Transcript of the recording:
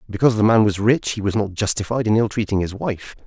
Because the man was rich, he was not justified in ill-treating his wife.